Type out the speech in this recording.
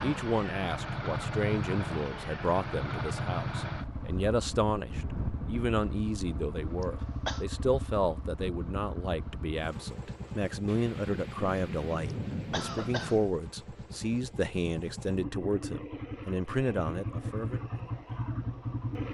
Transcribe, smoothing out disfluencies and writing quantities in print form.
Each one asked what strange influence had brought them to this house, and yet astonished, even uneasy though they were, they still felt that they would not like to be absent. Maximilian uttered a cry of delight, and springing forwards, seized the hand extended towards him, and imprinted on it a fervent